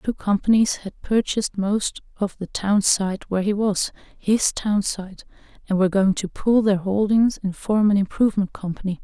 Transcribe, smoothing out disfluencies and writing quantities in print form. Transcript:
2 companies had purchased most of the town site where he was, his town site, and were going to pool their holdings and form an improvement company.